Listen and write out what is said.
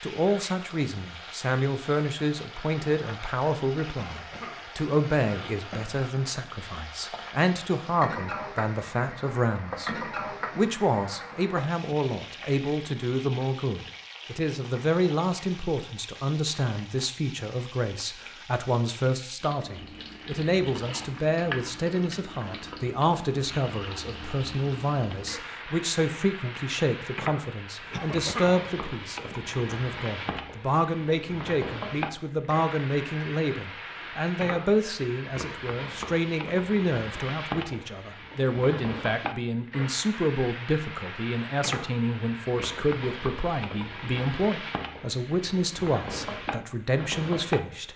To all such reasoning, Samuel furnishes a pointed and powerful reply. To obey is better than sacrifice, and to hearken than the fat of rams. Which was, Abraham or Lot, able to do the more good? It is of the very last importance to understand this feature of grace at one's first starting. It enables us to bear with steadiness of heart the after-discoveries of personal vileness which so frequently shake the confidence and disturb the peace of the children of God. The bargain-making Jacob meets with the bargain-making Laban, and they are both seen, as it were, straining every nerve to outwit each other. There would, in fact, be an insuperable difficulty in ascertaining when force could with propriety be employed. As a witness to us that redemption was finished,